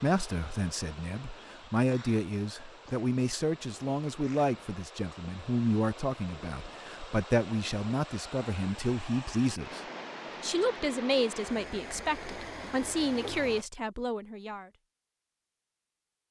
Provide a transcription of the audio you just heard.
"Master," then said Neb, "my idea is that we may search as long as we like for this gentleman whom you are talking about, but that we shall not discover him till he pleases." She looked as amazed as might be expected on seeing the curious tableau in her yard.